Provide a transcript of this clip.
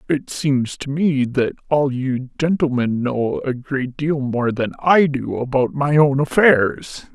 It seems to me that all you gentlemen know a great deal more than I do about my own affairs.